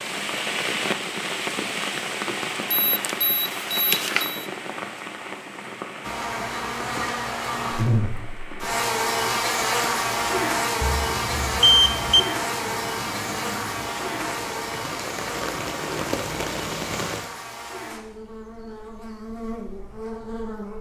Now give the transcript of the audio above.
(no speech)